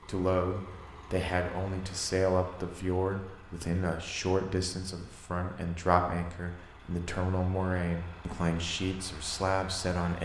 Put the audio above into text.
to load, they had only to sail up the fjord within a short distance of the front and drop anchor in the terminal moraine, inclined sheets or slabs set on